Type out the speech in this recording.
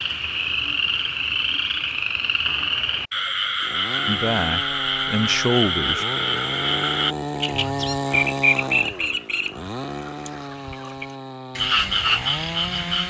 back, and shoulders.